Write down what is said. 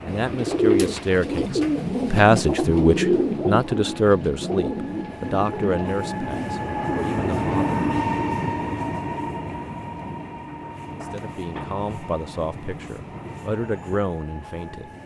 And that mysterious staircase, a passage through which, not to disturb their sleep, the doctor and nurse pass, or even the father, instead of being calmed by the soft picture, uttered a groan and fainted.